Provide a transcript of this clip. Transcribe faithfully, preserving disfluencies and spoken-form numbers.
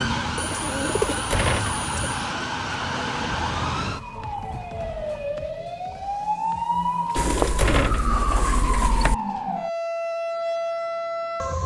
(no speech)